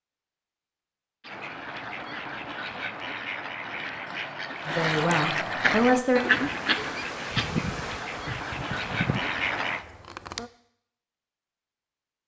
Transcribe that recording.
Very well. Unless there